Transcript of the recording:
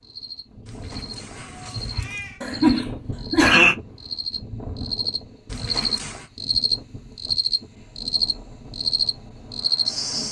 (no speech)